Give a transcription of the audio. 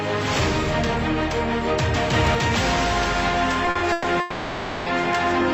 (no speech)